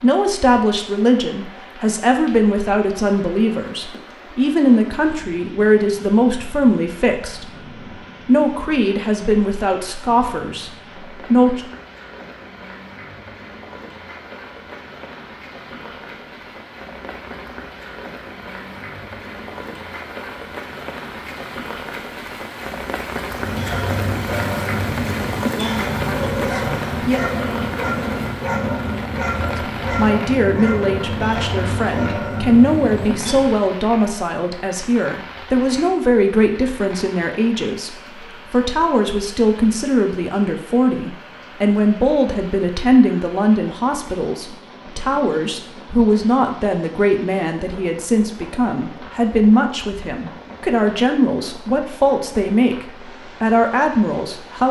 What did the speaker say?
No established religion has ever been without its unbelievers, even in the country where it is the most firmly fixed. No creed has been without scoffers. No My dear middle-aged bachelor friend can nowhere be so well domiciled as here. There was no very great difference in their ages, for Towers was still considerably under 40, and when Bold had been attending the London hospitals, Towers, who was not then the great man that he had since become, had been much with him. Look at our generals, what faults they make! At our admirals, how